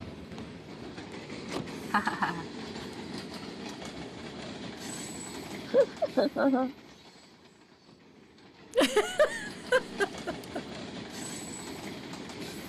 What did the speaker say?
(no speech)